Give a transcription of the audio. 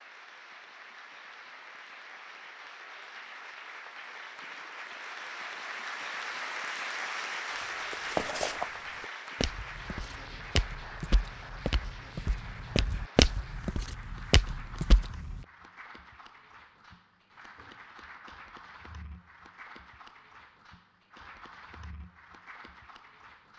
(no speech)